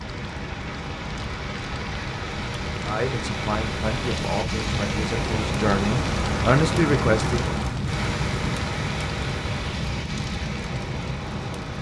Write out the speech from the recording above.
I am supplying plenty of all this my disappointed journey. Earnestly requested